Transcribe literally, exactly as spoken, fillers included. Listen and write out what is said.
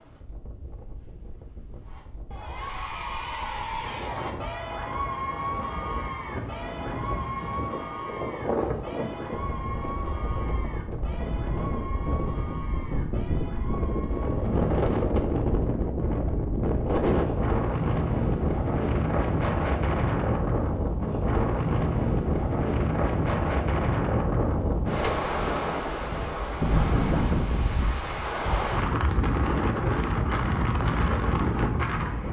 (no speech)